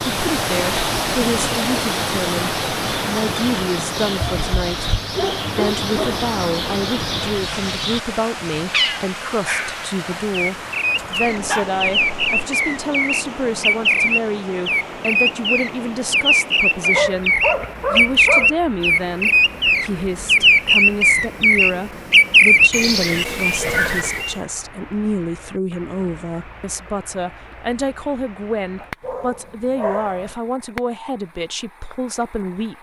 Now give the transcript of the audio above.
To put it there, it is for you to determine. My duty is done for tonight, and with a bow I withdrew from the group about me and crossed to the door. Then said I, I've just been telling Mr. Bruce I wanted to marry you, and that you wouldn't even discuss the proposition. You wish to dare me, then? He hissed, coming a step nearer. The Chamberlain thrust at his chest and nearly threw him over. Miss Butter, and I call her Gwen. But there you are, if I want to go ahead a bit, she pulls up and weeps.